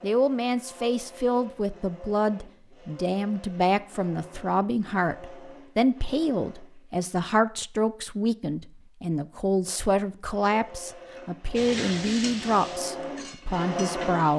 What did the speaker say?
The old man's face filled with the blood dammed back from the throbbing heart, then paled as the heart strokes weakened and the cold sweat of collapse appeared in beady drops upon his brow.